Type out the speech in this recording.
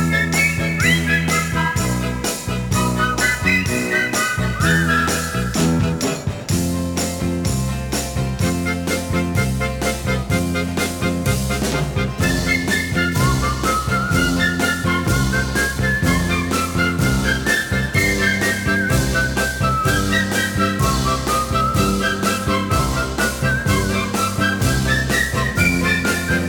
(no speech)